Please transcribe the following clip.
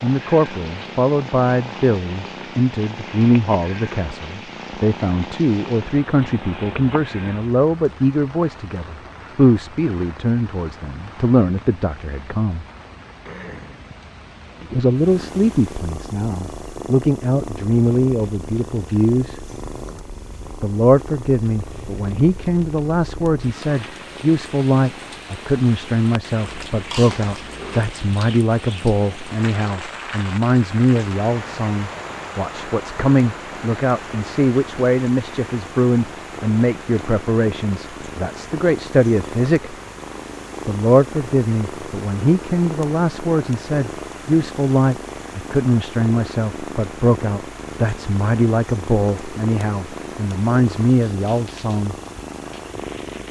and the corporal, followed by Billy, entered the gloomy hall of the castle, they found 2 or 3 country people conversing in a low but eager voice together, who speedily turned towards them to learn if the doctor had come. It was a little sleepy place now, looking out dreamily over beautiful views. The Lord forgive me, but when he came to the last words and said, "Useful light," I couldn't restrain myself, but broke out, "That's mighty like a bull, anyhow, and reminds me of the old song, 'Watch what's coming, look out and see which way the mischief is brewing, and make your preparations.' That's the great study of physic." The Lord forgive me, but when he came to the last words and said, "Useful light," I couldn't restrain myself, but broke out, "That's mighty like a bull, anyhow, and reminds me of the old song."